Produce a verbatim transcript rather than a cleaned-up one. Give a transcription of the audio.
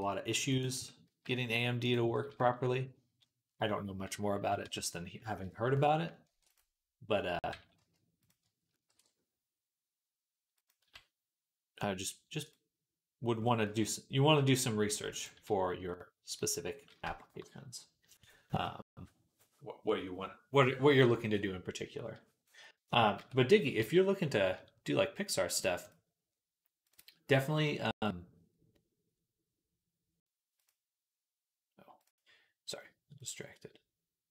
a lot of issues getting A M D to work properly. I don't know much more about it just than having heard about it, but uh, I just just would want to do you want to do some research for your specific applications. Um, what, what you want, what what you're looking to do in particular. Um, but Diggy, if you're looking to do like Pixar stuff, definitely. Um, oh, sorry, I'm distracted.